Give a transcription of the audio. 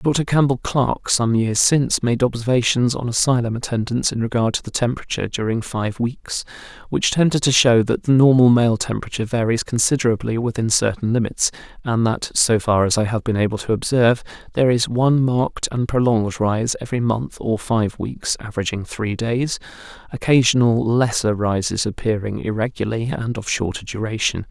Dr. Campbell Clark, some years since, made observations on asylum attendants in regard to the temperature during 5 weeks, which tended to show that the normal male temperature varies considerably within certain limits, and that, so far as I have been able to observe, there is one marked and prolonged rise every month or 5 weeks, averaging 3 days, occasional lesser rises appearing irregularly and of shorter duration.